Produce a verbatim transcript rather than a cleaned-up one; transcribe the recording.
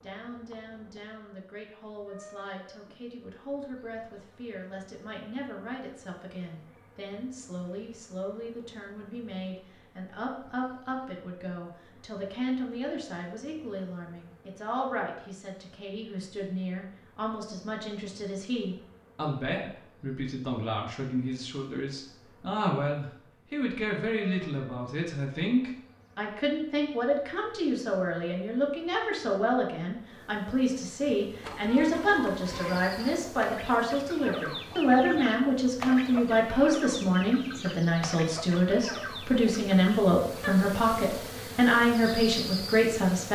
Down, down, down the great hole would slide till Katy would hold her breath with fear lest it might never right itself again. Then, slowly, slowly the turn would be made, and up, up, up it would go, till the cant on the other side was equally alarming. "It's all right," he said to Katy, who stood near, almost as much interested as he. "Albert," repeated Danglars, shrugging his shoulders. "Ah, well, he would care very little about it, I think." "I couldn't think what had come to you so early, and you're looking ever so well again. I'm pleased to see. And here's a bundle just arrived, miss, by the parcels delivery." "The letter, ma'am, which has come for you by post this morning," said the nice old stewardess, producing an envelope from her pocket, and eyeing her patient with great satisfaction.